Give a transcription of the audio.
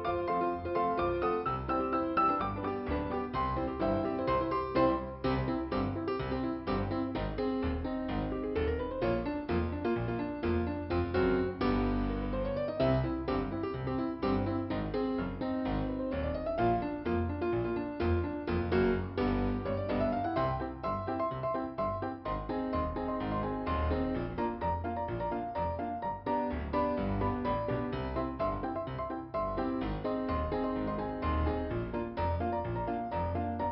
(no speech)